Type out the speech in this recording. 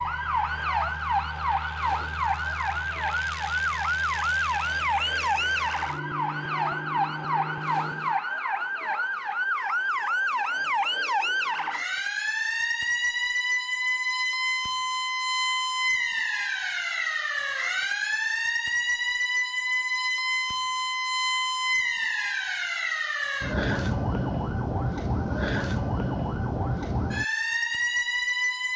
(no speech)